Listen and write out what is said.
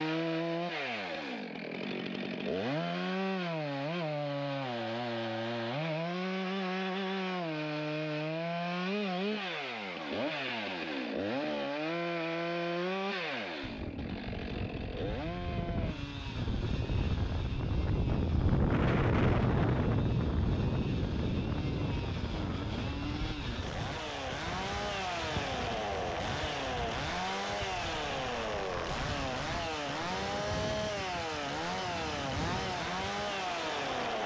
(no speech)